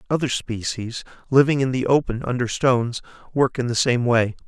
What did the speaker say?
Other species, living in the open under stones, work in the same way.